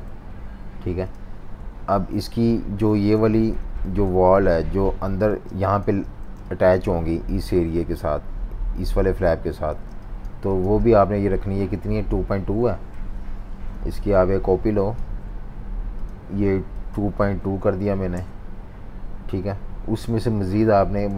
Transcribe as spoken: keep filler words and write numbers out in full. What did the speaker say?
ठीक है। अब इसकी जो ये वाली जो वॉल है जो अंदर यहाँ पे अटैच होंगी इस एरिए के साथ, इस वाले फ्लैप के साथ, तो वो भी आपने ये रखनी है। कितनी है? टू पॉइंट टू है। इसकी आप एक कॉपी लो, ये टू पॉइंट टू कर दिया मैंने, ठीक है। उसमें से मज़ीद आपने